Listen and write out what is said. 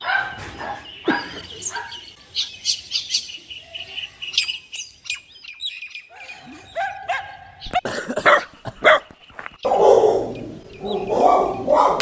(no speech)